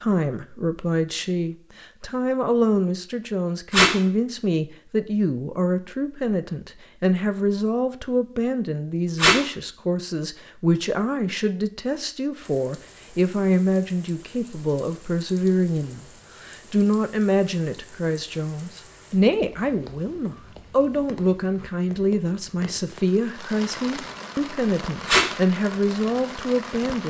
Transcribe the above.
"Time," replied she, "time alone, Mr Jones, can convince me that you are a true penitent, and have resolved to abandon these vicious courses, which I should detest you for, if I imagined you capable of persevering in them." "Do not imagine it," cries Jones. "Nay, I will not." "Oh, don't look unkindly thus, my Sophia," cries he. "True penitent, and have resolved to abandon